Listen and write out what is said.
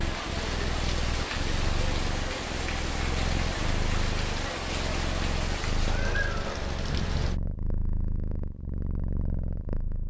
(no speech)